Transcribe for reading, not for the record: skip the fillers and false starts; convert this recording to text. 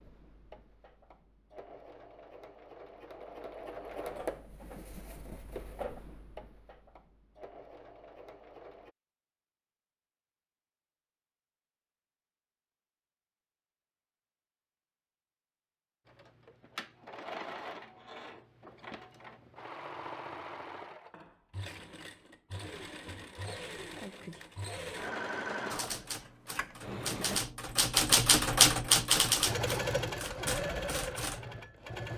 Eccoci.